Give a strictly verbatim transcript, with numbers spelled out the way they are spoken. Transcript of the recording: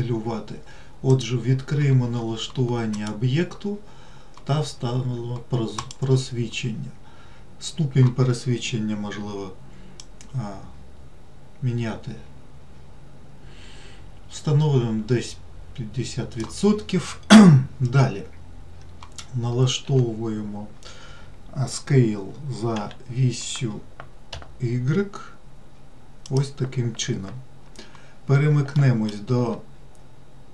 Отже, відкриємо налаштування об'єкту та вставимо просвічення. Ступінь пересвічення можливо а, міняти. Встановимо десь п'ятдесят відсотків. Далі налаштовуємо scale за вісю Y ось таким чином. Перемикнемось до